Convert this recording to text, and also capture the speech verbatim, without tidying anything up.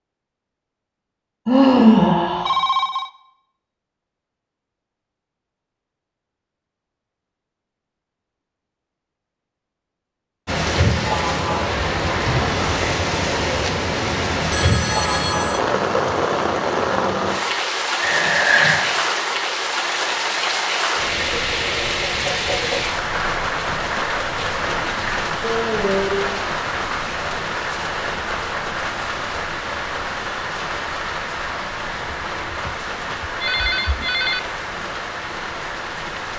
(no speech)